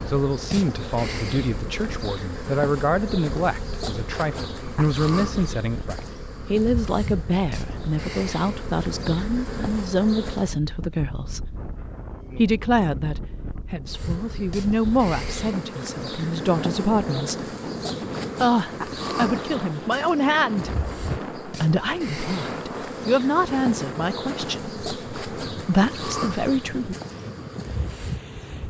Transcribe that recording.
so little seemed to fall to the duty of the churchwarden that I regarded the neglect as a trifle, and was remiss in setting it right. He lives like a bear, never goes out without his gun, and is only pleasant with the girls. He declared that henceforth he would no more absent himself from his daughter's apartments. I would kill him with my own hand. And I replied, "You have not answered my question." That was the very truth.